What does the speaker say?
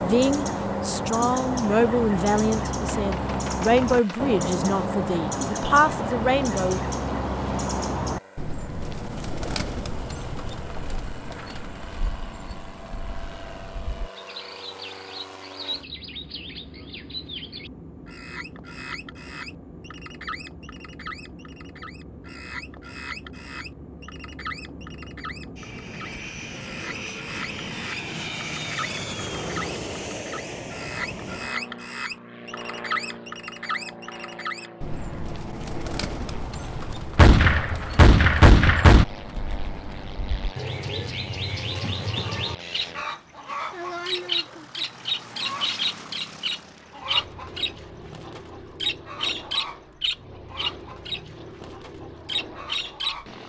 Being strong, noble and valiant, he said, Rainbow Bridge is not for thee. The path of the rainbow.